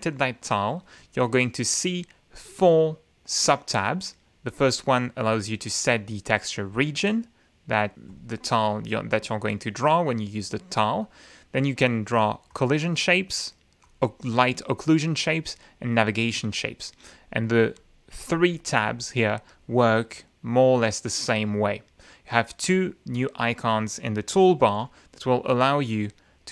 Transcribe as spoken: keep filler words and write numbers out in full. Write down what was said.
that tile, you're going to see four subtabs. The first one allows you to set the texture region that the tile you're, that you're going to draw when you use the tile. Then you can draw collision shapes, light occlusion shapes, and navigation shapes. And the three tabs here work more or less the same way. You have two new icons in the toolbar that will allow you